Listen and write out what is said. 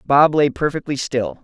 Bob lay perfectly still,